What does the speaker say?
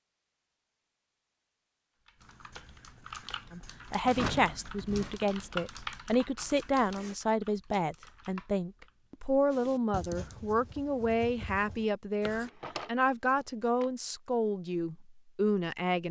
A heavy chest was moved against it, and he could sit down on the side of his bed and think. Poor little mother, working away happy up there, and I've got to go and scold you, Una agonized.